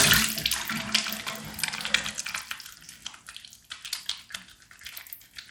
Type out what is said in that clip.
(no speech)